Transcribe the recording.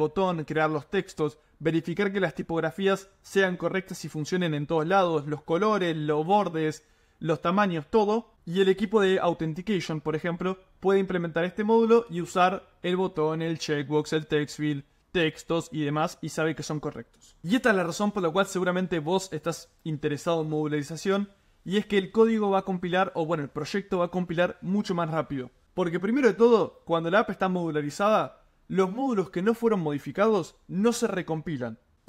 botón, crear los textos, verificar que las tipografías sean correctas y funcionen en todos lados, los colores, los bordes, los tamaños, todo. Y el equipo de Authentication, por ejemplo, puede implementar este módulo y usar el botón, el checkbox, el text field, textos y demás, y sabe que son correctos. Y esta es la razón por la cual seguramente vos estás interesado en modularización, y es que el código va a compilar, o bueno, el proyecto va a compilar mucho más rápido. Porque primero de todo, cuando la app está modularizada, los módulos que no fueron modificados no se recompilan.